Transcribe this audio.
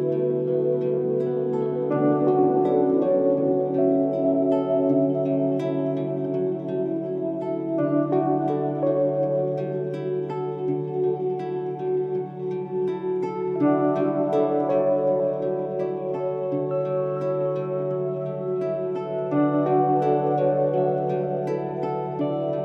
(no speech)